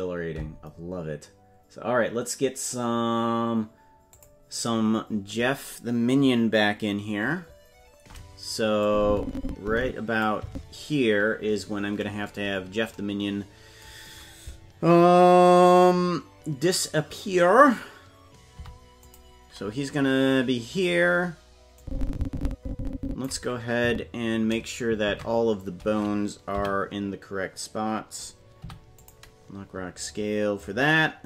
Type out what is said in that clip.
exhilarating. I love it. So, alright, let's get some Jeff the Minion back in here. So, right about here is when I'm going to have Jeff the Minion disappear. So he's going to be here. Let's go ahead and make sure that all of the bones are in the correct spots. Knock rock scale for that.